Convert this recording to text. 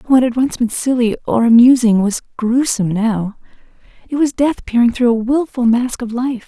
What had once been silly or amusing was gruesome now. It was death peering through a willful mask of life.